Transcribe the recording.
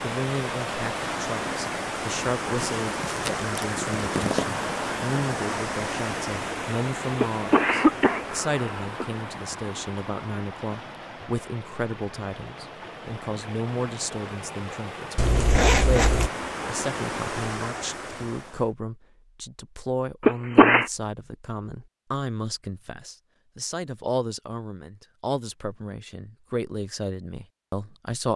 The ringing and crack of trucks, the sharp whistling of the engines from the junction, mingled with their shouts of "Men from Mars." Excited men came into the station about 9 o'clock with incredible tidings, and caused no more disturbance than trumpets. Later, the second company marched through Cobram to deploy on the north side of the common. I must confess, the sight of all this armament, all this preparation, greatly excited me. I saw